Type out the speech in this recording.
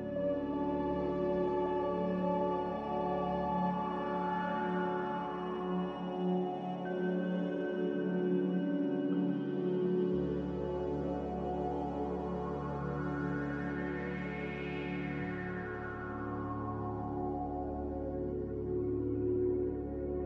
(no speech)